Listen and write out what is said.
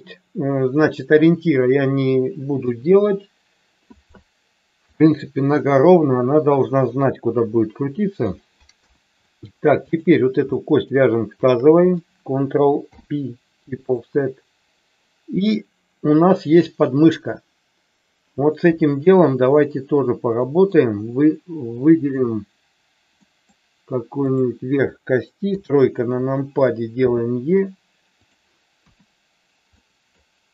Значит, ориентира я не буду делать. В принципе, нога ровная, она должна знать, куда будет крутиться. Так, теперь вот эту кость вяжем к тазовой. Ctrl-P, тип offset. И у нас есть подмышка. Вот с этим делом давайте тоже поработаем. Выделим какой-нибудь верх кости. Тройка на нампаде, делаем Е.